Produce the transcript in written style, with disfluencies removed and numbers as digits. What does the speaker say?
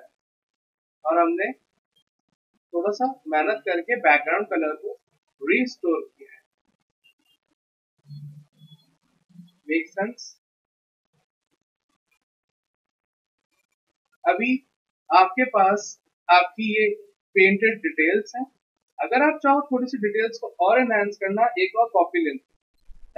और हमने थोड़ा सा मेहनत करके बैकग्राउंड कलर को रिस्टोर किया है। Make sense? अभी आपके पास आपकी ये पेंटेड डिटेल्स हैं। अगर आप चाहो थोड़ी सी डिटेल्स को और एनहांस करना, एक और कॉपी ले लो।